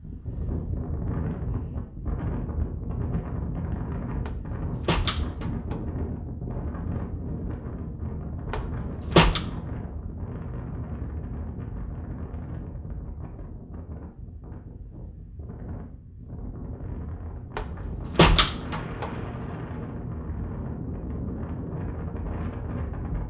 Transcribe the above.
(no speech)